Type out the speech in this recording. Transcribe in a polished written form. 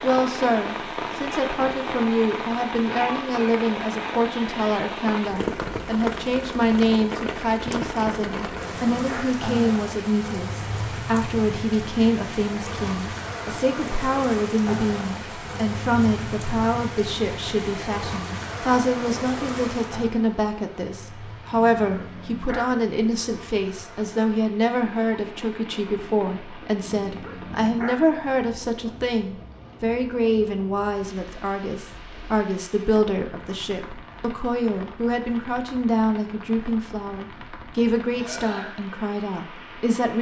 "Well, sir, since I parted from you I have been earning a living as a fortune teller at Kanda, and have changed my name to Kaji Sazen." Another who came was Admetus. Afterward he became a famous king. A sacred power was in the beam, and from it the prow of the ship should be fashioned. Sazen was not a little taken aback at this. However, he put on an innocent face, as though he had never heard of Chokichi before, and said, "I have never heard of such a thing." Very grave and wise looked Argus, the builder of the ship. O Koyo, who had been crouching down like a drooping flower, gave a great start and cried out, "Is that